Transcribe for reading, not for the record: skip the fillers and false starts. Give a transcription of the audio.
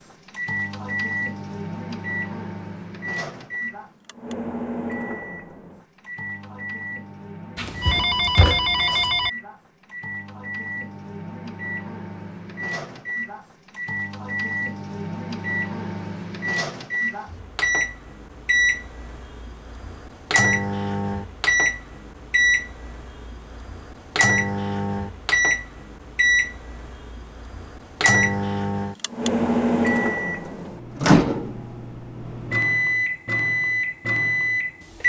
(no speech)